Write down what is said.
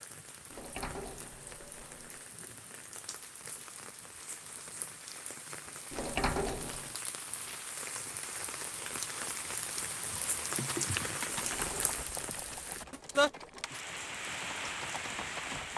(no speech)